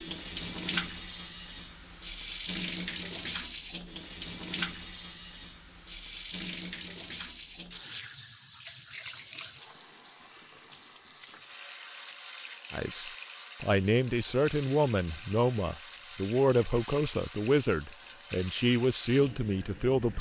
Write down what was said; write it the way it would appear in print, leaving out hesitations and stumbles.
Nice. I named a certain woman Noma, the ward of Hokosa, the wizard, and she was sealed to me to fill the